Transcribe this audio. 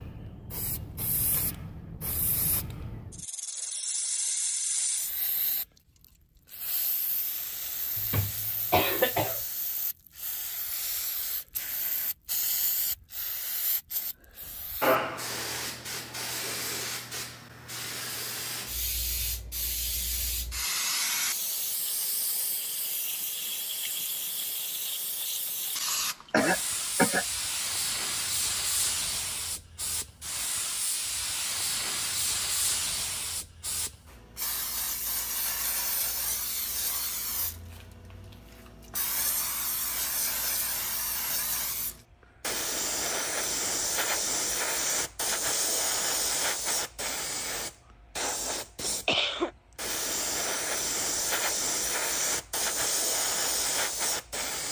(no speech)